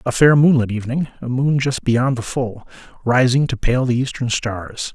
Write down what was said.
A fair moonlit evening, a moon just beyond the full, rising to pale the eastern stars.